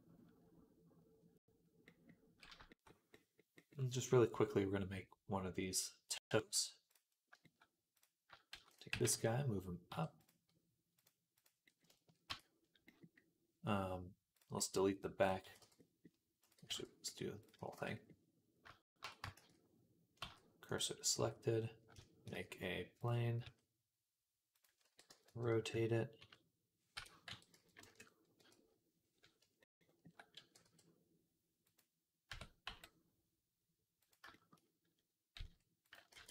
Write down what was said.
And just really quickly, we're going to make one of these toes. Take this guy, move him up. Let's delete the back. Actually, let's do the whole thing. Cursor to selected. Make a plane. Rotate it.